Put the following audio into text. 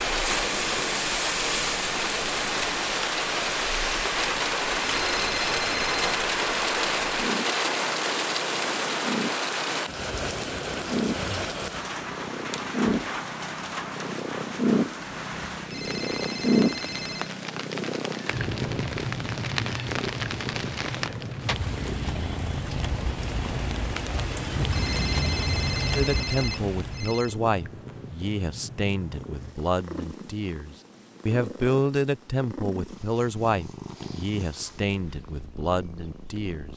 The temple with pillars white, ye have stained it with blood and tears. We have builded a temple with pillars white, ye have stained it with blood and tears.